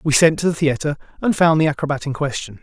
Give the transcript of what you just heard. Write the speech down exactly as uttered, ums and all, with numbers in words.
We sent to the theatre and found the acrobat in question.